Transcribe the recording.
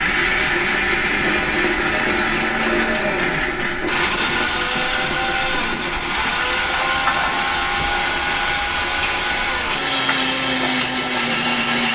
(no speech)